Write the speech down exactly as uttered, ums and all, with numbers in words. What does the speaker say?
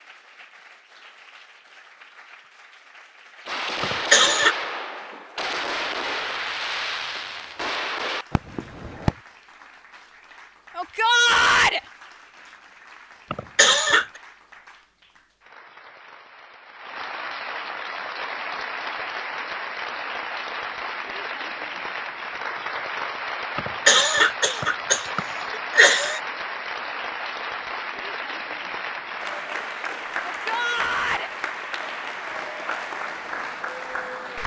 Oh, God!